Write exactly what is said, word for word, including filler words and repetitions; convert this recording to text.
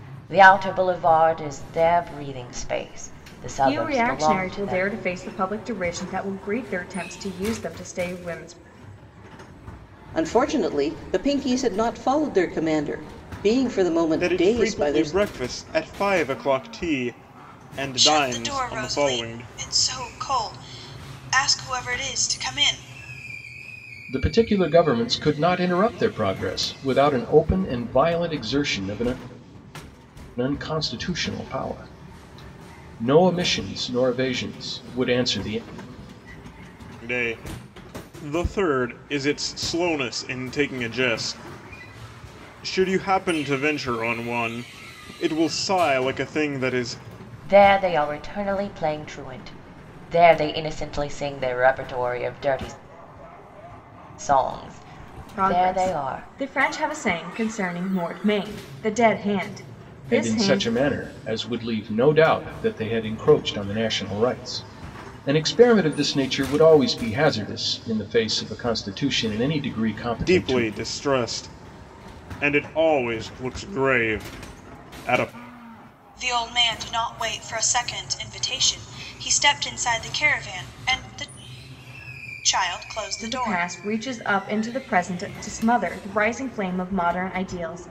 The outer boulevard is their breathing space. The suburbs Few reactionaries will dare to face the public derision that will greet their attempts to use them to stay women's. Unfortunately, the Pinkies had not followed their commander, being for the moment dazed by their breakfast at five o'clock tea, and dines on the door, on the following. It's so cold. Ask whoever it is to come in. The particular governments could not interrupt their progress without an open and violent exertion of an, an unconstitutional power. No omissions nor evasions would answer the day. The third is its slowness in taking a jest. Should you happen to venture on one, it will sigh like a thing that is... There they are eternally playing truant. There they innocently sing their repertory of dirty songs. Progress. There they are. The French have a saying concerning Mort Main, the dead hand. This and in hand... such a manner as would leave no doubt that they had encroached on the national rights. An experiment of this nature would always be hazardous in the face of a constitution in any degree competent Deeply to... distressed. And it always looks grave. At a... The old man did not wait for a second invitation. He stepped inside the caravan, and the child closed the door. The past reaches up into the present to smother the rising flame of modern ideals.